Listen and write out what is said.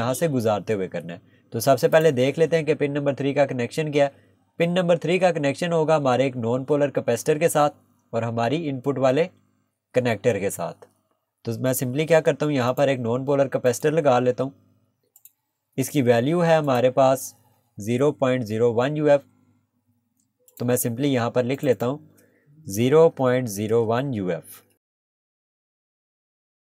यहाँ से गुजारते हुए करना है। तो सबसे पहले देख लेते हैं कि पिन नंबर 3 का कनेक्शन क्या है। पिन नंबर 3 का कनेक्शन होगा हमारे एक नॉन पोलर कैपेसिटर के साथ और हमारी इनपुट वाले कनेक्टर के साथ। तो मैं सिंपली क्या करता हूँ, यहाँ पर एक नॉन पोलर कैपेसिटर लगा लेता हूँ। इसकी वैल्यू है हमारे पास 0.01 UF। तो मैं सिंपली यहाँ पर लिख लेता हूँ 0.01 UF।